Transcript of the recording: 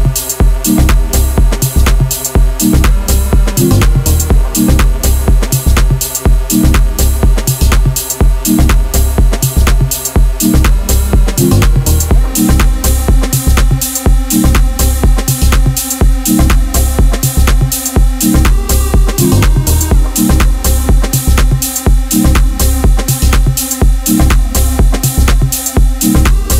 (no speech)